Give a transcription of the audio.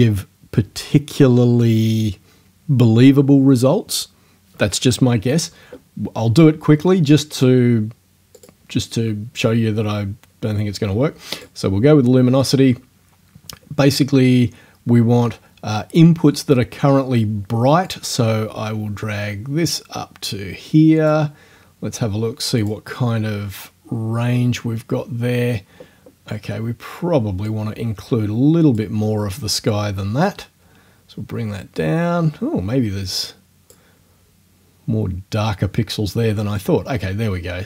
give particularly believable results. That's just my guess. I'll do it quickly just to show you that I don't think it's going to work. So we'll go with luminosity. Basically, we want inputs that are currently bright. So I will drag this up to here. Let's have a look, see what kind of range we've got there. Okay, we probably want to include a little bit more of the sky than that. So we'll bring that down. Oh, maybe there's more darker pixels there than I thought. Okay, there we go.